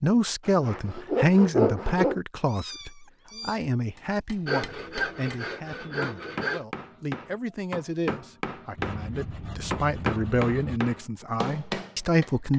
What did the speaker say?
No skeleton hangs in the Packard closet. I am a happy wife and a happy mother. Well, leave everything as it is, I commanded, despite the rebellion in Nixon's eye. Stifle